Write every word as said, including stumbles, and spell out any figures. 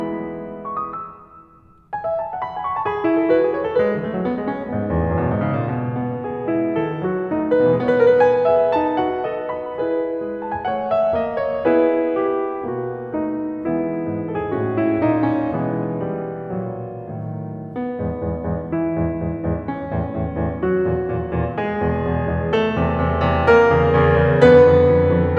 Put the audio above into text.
(no speech)